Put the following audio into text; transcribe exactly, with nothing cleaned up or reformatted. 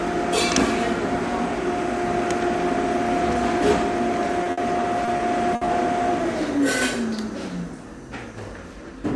(no speech)